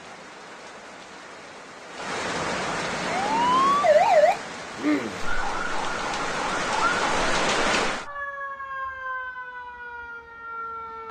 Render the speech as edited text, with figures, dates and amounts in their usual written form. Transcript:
(no speech)